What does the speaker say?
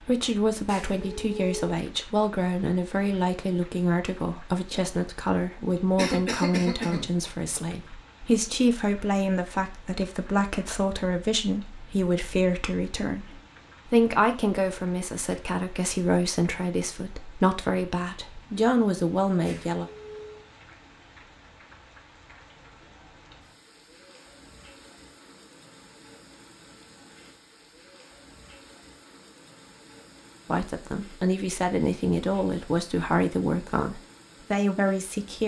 Richard was about 22 years of age, well grown and a very likely looking article of a chestnut colour with more than common intelligence for a slave. His chief hope lay in the fact that if the black had thought her a vision, he would fear to return. "Think I can go for Missa," said Caddock as he rose and tried his foot. "Not very bad." John was a well-made yellow. At them, and if he said anything at all, it was to hurry the work on. "They are very sick here,"